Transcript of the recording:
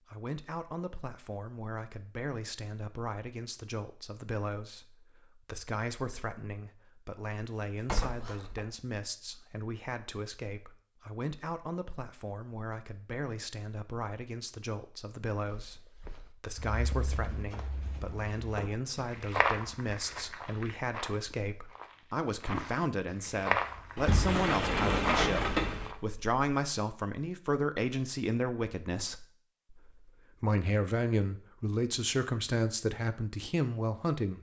I went out on the platform, where I could barely stand upright against the jolts of the billows. The skies were threatening, but land lay inside those dense mists, and we had to escape. I went out on the platform, where I could barely stand upright against the jolts of the billows. The skies were threatening, but land lay inside those dense mists, and we had to escape. I was confounded and said, "Let someone else pilot the ship," withdrawing myself from any further agency in their wickedness. Mynheer Vanion relates a circumstance that happened to him while hunting